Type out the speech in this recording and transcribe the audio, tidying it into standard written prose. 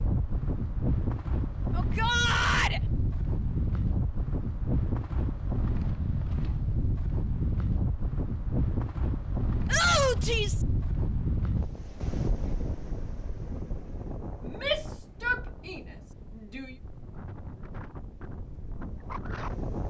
Oh God! Oh jeez! Mr. Penis, do you